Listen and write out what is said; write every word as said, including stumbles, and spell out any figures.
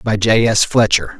by J S Fletcher.